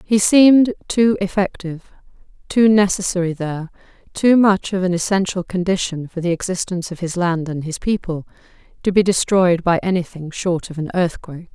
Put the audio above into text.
He seemed too effective, too necessary there, too much of an essential condition for the existence of his land and his people, to be destroyed by anything short of an earthquake.